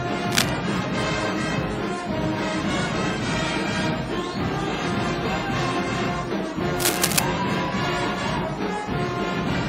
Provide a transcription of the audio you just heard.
(no speech)